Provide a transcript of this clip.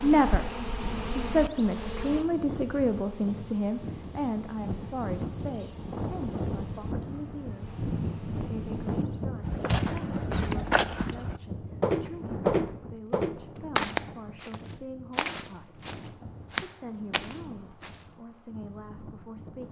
Never! She said some extremely disagreeable things to him, and, I am sorry to say, ended by boxing his ears. He gave a great start, pointed with a look of suggestion, shrinking back with a large bound partial to being horrified. But then he rallied, forcing a laugh before speaking.